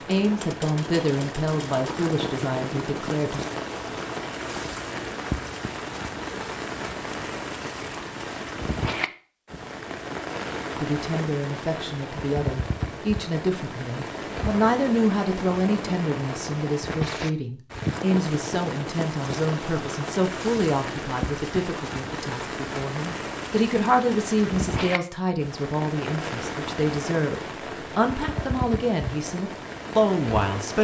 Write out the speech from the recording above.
Ains had gone thither impelled by foolish desire, he declared. To be tender and affectionate to the other, each in a different way, but neither knew how to throw any tenderness into this first greeting. Ains was so intent on his own purpose and so fully occupied with the difficulty of the task before him that he could hardly receive Mrs. Dale's tidings with all the interest which they deserved. "Unpack them all again," he said. "Long while.